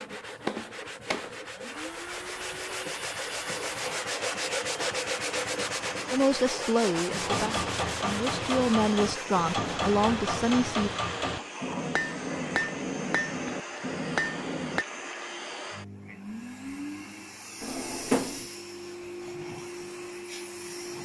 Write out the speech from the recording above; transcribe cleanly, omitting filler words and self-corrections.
Almost as slowly as the back, industrial man was drawn along the sunny sea.